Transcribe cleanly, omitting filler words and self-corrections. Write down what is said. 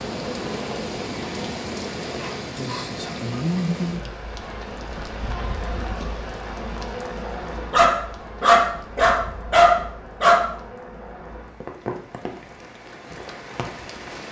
(no speech)